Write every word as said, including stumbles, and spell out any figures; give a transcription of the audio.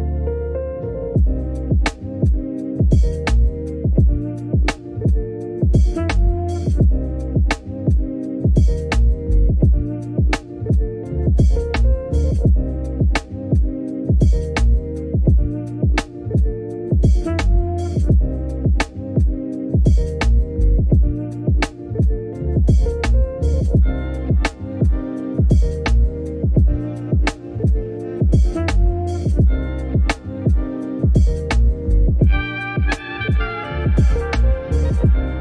(no speech)